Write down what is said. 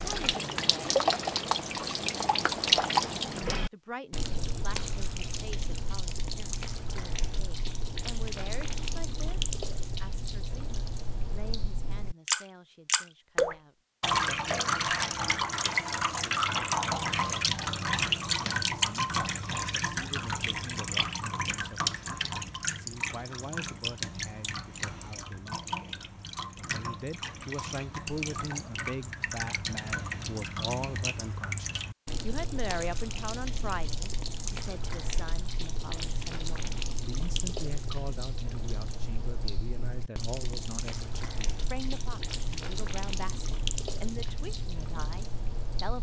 The brightness of the black person's face and Holly's appearance during the day. And were there just like this? Asked Sir Trina, laying his hand in the sail she had finished cutting out. Quite a while the bird had carried him to show how to not again. When he did, he was trying to pull with him a big, fat man who was all but unconscious. You had Mary up in town on Friday, he said to his son in the following Sunday morning. The instant he had crawled out into the outer chamber, they realized that all was not as it should be. Sprang the fox in a little brown basket, and in the twinkling of an eye,